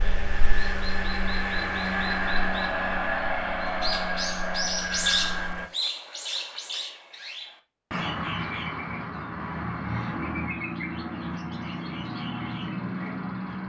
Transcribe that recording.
(no speech)